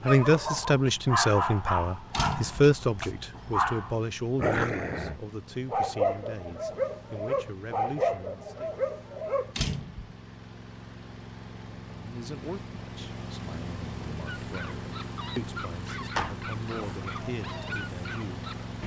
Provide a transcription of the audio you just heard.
Having thus established himself in power, his first object was to abolish all the memories of the 2 preceding days, in which a revolution in the state isn't worth much, smiling remarked Fred. Boots prices have become more than appeared to be their due.